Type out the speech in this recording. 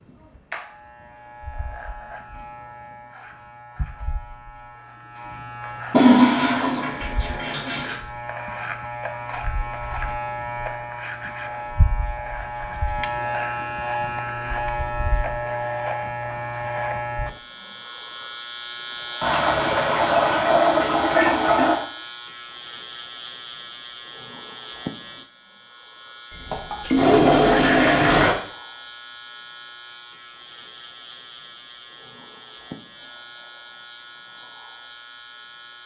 (no speech)